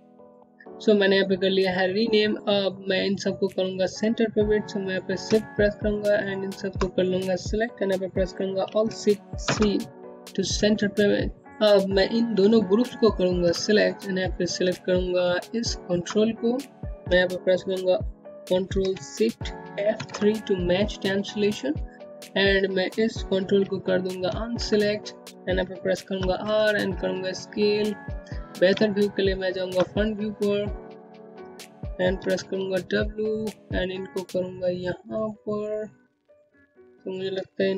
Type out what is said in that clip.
सो मैंने यहाँ पे कर लिया है रीनेम। अब मैं इन सबको करूँगा सेंटर पिवट। सो मैं यहाँ पे शिफ्ट प्रेस करूँगा एंड इन सबको कर लूँगा सिलेक्ट एंड यहाँ पे प्रेस करूँगा alt shift C to centre pivot. अब मैं इन दोनों ग्रुप्स को करूँगा सिलेक्ट एंड यहाँ पे सिलेक्ट करूँगा इस कंट्रोल को। मैं यहाँ पे प्रेस करूँगा control shift F3 to match translation and मैं इस कंट्रोल को कर दूंगा अनसिलेक्ट एंड यहाँ पे प्रेस करूंगा R एंड करूंगा स्केल। बेहतर व्यू के लिए मैं जाऊंगा फ्रंट व्यू पर एंड प्रेस करूंगा W एंड इनको करूंगा यहाँ पर। तो मुझे लगता है